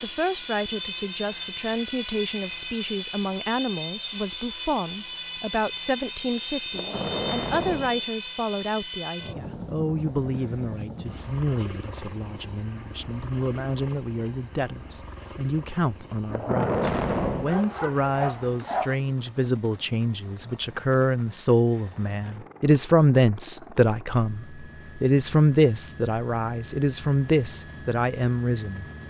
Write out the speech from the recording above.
The first writer to suggest the transmutation of species among animals was Buffon, about 1750, and other writers followed out the idea. Oh, you believe in the right to humiliate us with logic and nourishment, and you imagine that we are your debtors, and you count on our gratitude. Whence arise those strange visible changes which occur in the soul of man? It is from thence that I come. It is from this that I rise. It is from this that I am risen.